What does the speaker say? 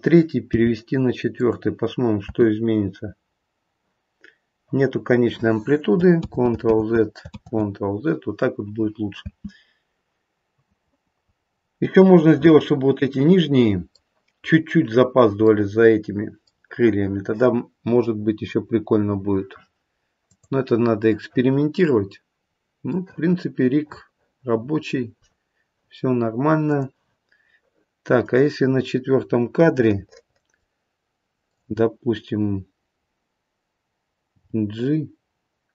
3 перевести на 4. Посмотрим, что изменится. Нету конечной амплитуды. Ctrl-Z, Ctrl-Z. Вот так вот будет лучше. Еще можно сделать, чтобы вот эти нижние чуть-чуть запаздывали за этими крыльями. Тогда, может быть, еще прикольно будет. Но это надо экспериментировать. Ну, в принципе, риг рабочий. Все нормально. Так, а если на 4 кадре, допустим, G,